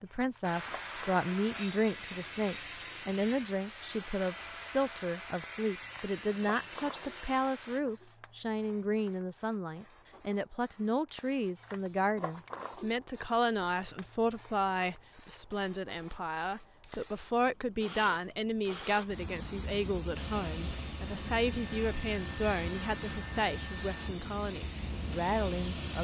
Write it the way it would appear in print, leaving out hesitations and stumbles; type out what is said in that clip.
The princess brought meat and drink to the snake, and in the drink she put a filter of sleep, but it did not touch the palace roofs, shining green in the sunlight, and it plucked no trees from the garden. Meant to colonize and fortify the splendid empire, but before it could be done, enemies gathered against his eagles at home, and to save his European throne he had to forsake his western colonies. Rattling